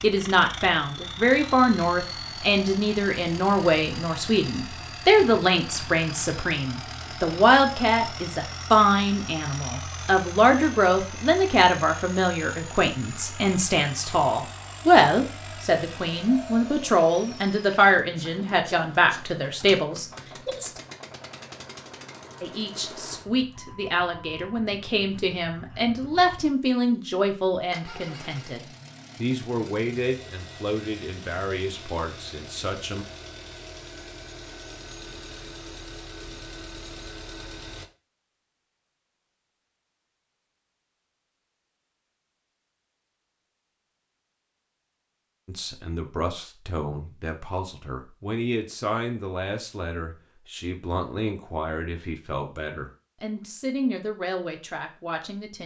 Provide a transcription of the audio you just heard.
It is not found very far north and neither in Norway nor Sweden. There the lynx reigns supreme. The wildcat is a fine animal, of larger growth than the cat of our familiar acquaintance, and stands tall. "Well," said the Queen, when the patrol and the fire engine had gone back to their stables, they each squeaked the alligator when they came to him and left him feeling joyful and contented. These were weighted and floated in various parts in such a and the brusque tone that puzzled her. When he had signed the last letter, she bluntly inquired if he felt better. And sitting near the railway track watching the